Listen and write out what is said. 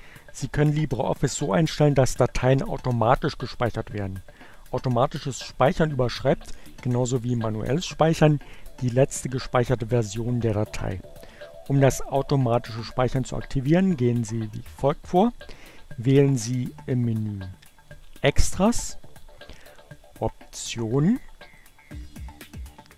Sie können LibreOffice so einstellen, dass Dateien automatisch gespeichert werden. Automatisches Speichern überschreibt, genauso wie manuelles Speichern, die letzte gespeicherte Version der Datei. Um das automatische Speichern zu aktivieren, gehen Sie wie folgt vor. Wählen Sie im Menü Extras, Optionen,